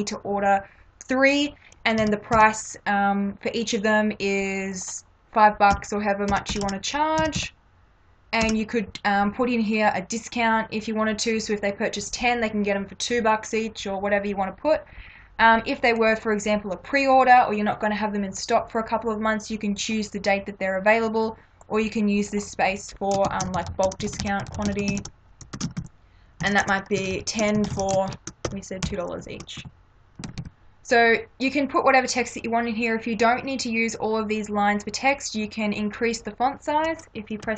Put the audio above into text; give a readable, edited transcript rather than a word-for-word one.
to order 3, and then the price for each of them is $5 or however much you want to charge. And you could put in here a discount if you wanted to, so if they purchase 10 they can get them for $2 each or whatever you want to put. If they were, for example, a pre-order, or you're not going to have them in stock for a couple of months, you can choose the date that they're available, or you can use this space for like bulk discount quantity, and that might be 10 for, we said $2 each. So you can put whatever text that you want in here. If you don't need to use all of these lines for text, you can increase the font size if you press